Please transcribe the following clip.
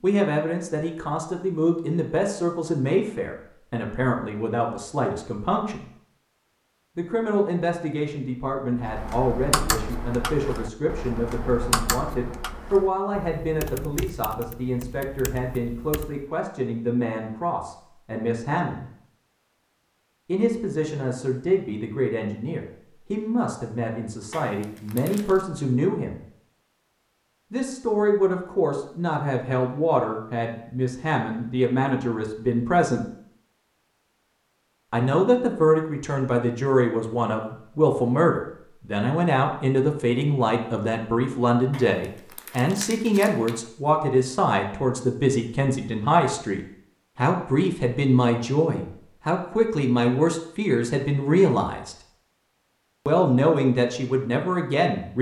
We have evidence that he constantly moved in the best circles in Mayfair, and apparently without the slightest compunction. The Criminal Investigation Department had already issued an official description of the person wanted, for while I had been at the police office, the inspector had been closely questioning the man Cross and Miss Hammond. In his position as Sir Digby, the great engineer, he must have met in society many persons who knew him. This story would of course not have held water had Miss Hammond, the manageress, been present. I know that the verdict returned by the jury was one of willful murder. Then I went out into the fading light of that brief London day, and seeking Edwards, walked at his side towards the busy Kensington High Street. How brief had been my joy! How quickly my worst fears had been realized! Well knowing that she would never again